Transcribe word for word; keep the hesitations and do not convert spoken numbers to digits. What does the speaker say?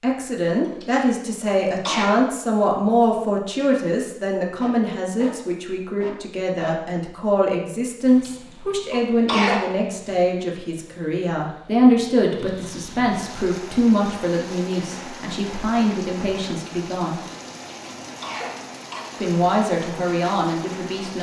Accident, that is to say a chance somewhat more fortuitous than the common hazards which we group together and call existence, pushed Edwin into the next stage of his career. They understood, but the suspense proved too much for little Muse, and she pined with impatience to be gone. Been wiser to hurry on and give the beast no